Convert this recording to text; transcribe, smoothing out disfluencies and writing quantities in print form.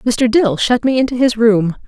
Mr. Dill shut me into his room.